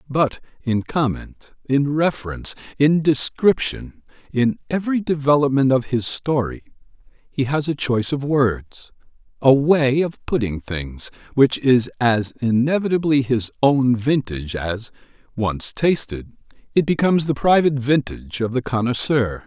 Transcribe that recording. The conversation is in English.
But in comment, in reference, in description, in every development of his story, he has a choice of words, a way of putting things, which is as inevitably his own vintage as, once tasted, it becomes the private vintage of the connoisseur.